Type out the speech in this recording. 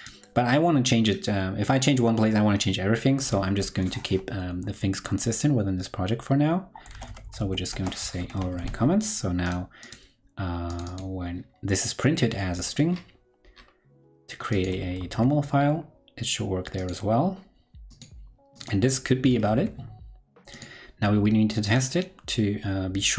But I want to change it. If I change one place, I want to change everything. So I'm just going to keep the things consistent within this project for now. So we're just going to say override comments. So now when this is printed as a string to create a toml file, it should work there as well. And this could be about it. Now we need to test it to be sure